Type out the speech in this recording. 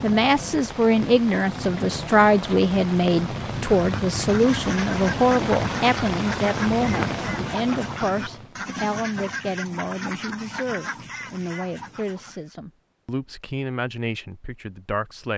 The masses were in ignorance of the strides we had made toward the solution of the horrible happenings at Moab, and, of course, Helen was getting more than she deserved in the way of criticism. Loop's keen imagination pictured the dark sleigh